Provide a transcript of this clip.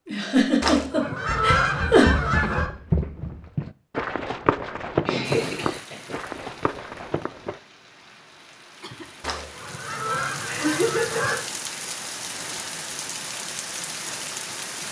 (no speech)